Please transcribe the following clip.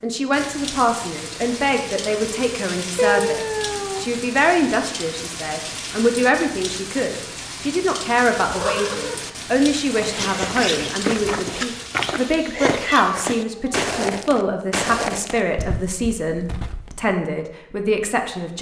and she went to the parsonage and begged that they would take her into service. She would be very industrious, she said, and would do everything she could. She did not care about the wages, only she wished to have a home and be with the people. The big brick house seemed particularly full of this happy spirit of the season, tended, with the exception of